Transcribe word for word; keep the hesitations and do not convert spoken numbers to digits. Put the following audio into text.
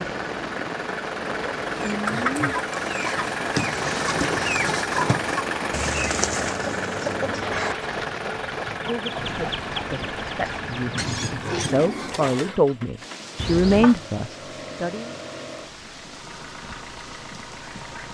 So Carly told me. She remained thus, studying.